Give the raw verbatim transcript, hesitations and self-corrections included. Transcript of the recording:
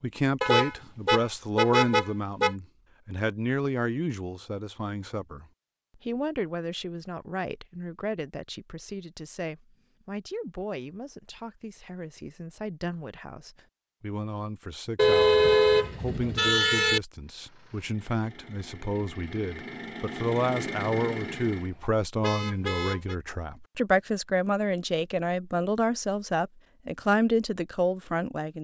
We camped late, abreast the lower end of the mountain, and had nearly our usual satisfying supper. He wondered whether she was not right, and regretted that she proceeded to say, "My dear boy, you mustn't talk these heresies inside Dunwood House." We went on for six hours, hoping to do a good distance, which in fact I suppose we did. But for the last hour or two we pressed on into a regular trap. After breakfast, Grandmother and Jake and I bundled ourselves up and climbed into the cold front wagon.